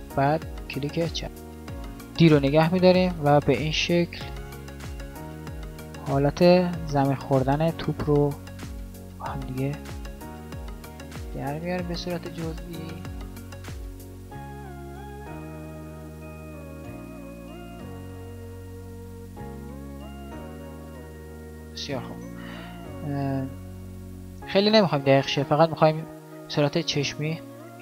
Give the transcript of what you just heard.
بعد کلیک چپ. دی رو نگه میداریم و به این شکل حالت زمین خوردن توپ رو با هم دیگه در میاریم به صورت جزئی. بسیار خوب. خیلی نمیخوایم دقیق شه، فقط میخوایم صورت چشمی